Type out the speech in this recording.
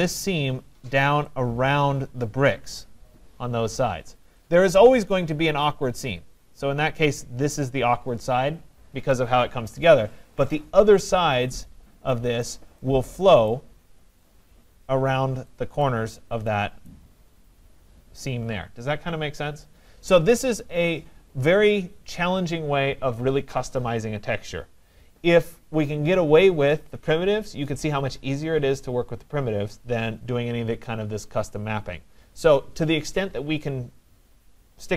this seam down around the bricks on those sides. There is always going to be an awkward seam. So in that case, this is the awkward side because of how it comes together. But the other sides of this will flow around the corners of that seam there. Does that kind of make sense? So this is a very challenging way of really customizing a texture. If we can get away with the primitives, you can see how much easier it is to work with the primitives than doing any of the kind of this custom mapping. So to the extent that we can